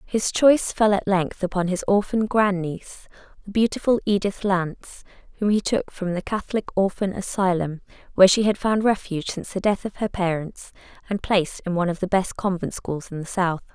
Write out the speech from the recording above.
His choice fell at length upon his orphan grandniece, the beautiful Edith Lance, whom he took from the Catholic Orphan Asylum, where she had found refuge since the death of her parents, and placed in one of the best convent schools in the South.